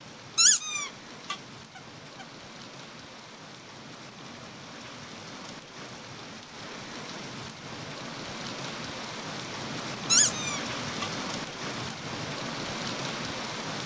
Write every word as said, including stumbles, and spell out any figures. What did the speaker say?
(no speech)